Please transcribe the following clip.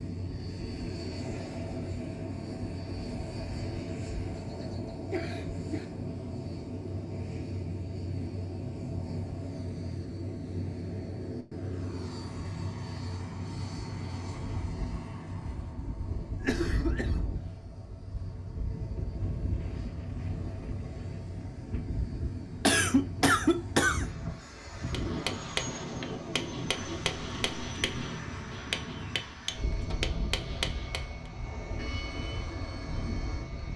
(no speech)